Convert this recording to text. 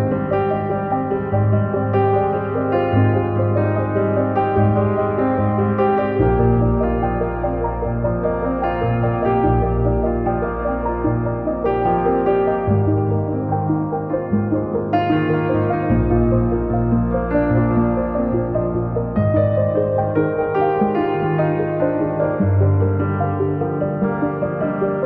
(no speech)